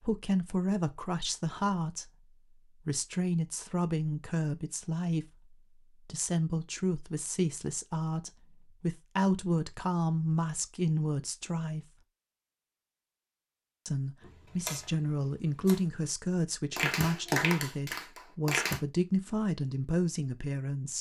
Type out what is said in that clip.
Who can forever crush the heart, restrain its throbbing, curb its life, dissemble truth with ceaseless art, with outward calm mask inward strife? Mrs. General, including her skirts which had much to do with it, was of a dignified and imposing appearance.